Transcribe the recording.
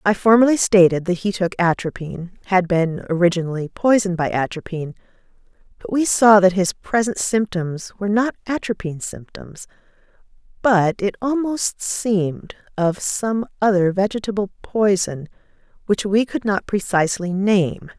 I formally stated that he took atropine, had been originally poisoned by atropine, but we saw that his present symptoms were not atropine symptoms, but it almost seemed of some other vegetable poison which we could not precisely name.